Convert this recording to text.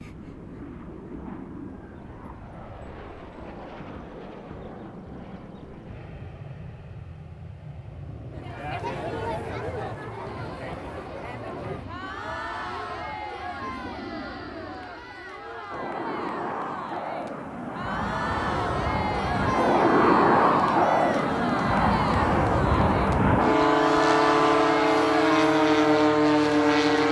(no speech)